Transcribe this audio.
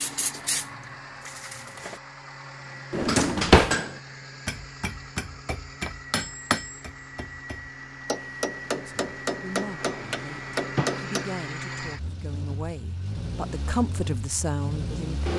But the comfort of the sound was